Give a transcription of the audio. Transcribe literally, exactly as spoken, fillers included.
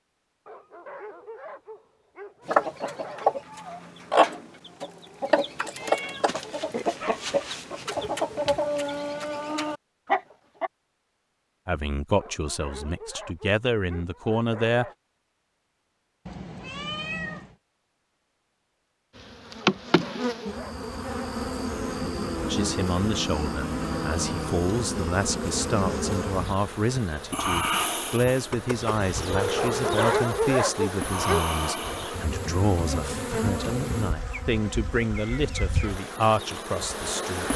Having got yourselves mixed together in the corner there, touches him on the shoulder. As he falls, the Lascar starts into a half-risen attitude, glares with his eyes, lashes about him fiercely with his arms, and draws a phantom knife thing to bring the litter through the arch across the street.